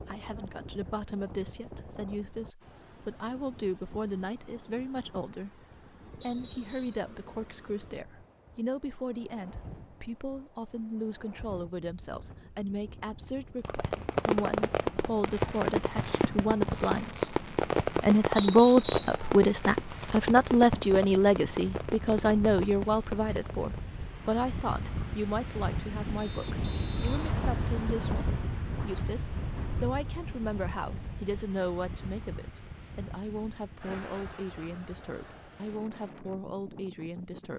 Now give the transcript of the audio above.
I haven't got to the bottom of this yet, said Eustace, but I will do before the night is very much older. And he hurried up the corkscrew stair. You know, before the end, people often lose control over themselves and make absurd requests. Someone pulled the cord attached to one of the blinds, and it had rolled up with a snap. I've not left you any legacy, because I know you're well provided for, but I thought you might like to have my books. You were mixed up in this one, Eustace, though I can't remember how. He doesn't know what to make of it, and I won't have poor old Adrian disturbed.